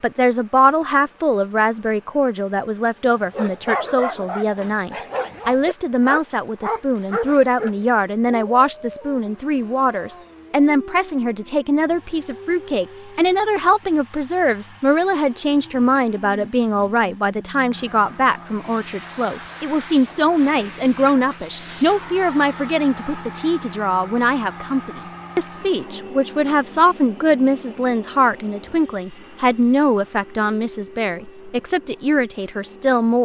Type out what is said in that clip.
but there's a bottle half full of raspberry cordial that was left over from the church social the other night. I lifted the mouse out with a spoon and threw it out in the yard, and then I washed the spoon in 3 waters. And then pressing her to take another piece of fruitcake and another helping of preserves, Marilla had changed her mind about it being all right by the time she got back from Orchard Slope. It will seem so nice and grown-uppish, no fear of my forgetting to put the tea to draw when I have company. This speech, which would have softened good Mrs. Lynde's heart in a twinkling, had no effect on Mrs. Barry, except to irritate her still more.